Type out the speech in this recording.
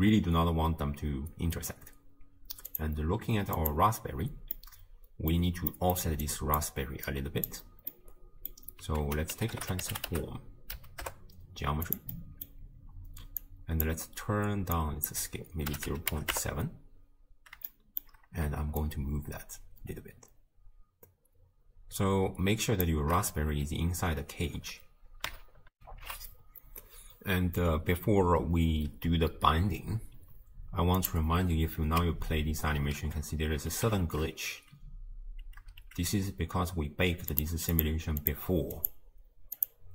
really do not want them to intersect. And looking at our Raspberry, we need to offset this Raspberry a little bit. So let's take a transform geometry. And let's turn down its scale, maybe 0.7. And I'm going to move that a little bit. So make sure that your Raspberry is inside the cage. And before we do the binding, I want to remind you, if you now play this animation, consider there's a certain glitch. This is because we baked this simulation before.